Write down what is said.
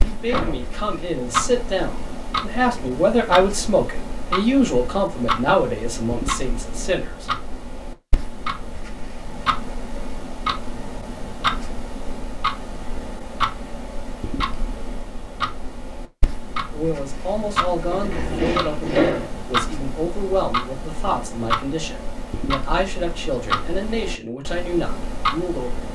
bade me come in and sit down, and asked me whether I would smoke it, a usual compliment nowadays among saints and sinners. When it was almost all gone, the feeling of the man was even overwhelmed with the thoughts of my condition, and that I should have children, and a nation which I knew not, ruled over me.